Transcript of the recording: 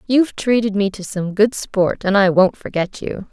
You've treated me to some good sport, and I won't forget you.